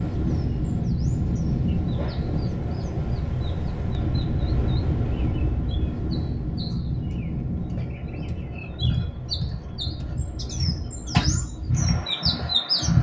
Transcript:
(no speech)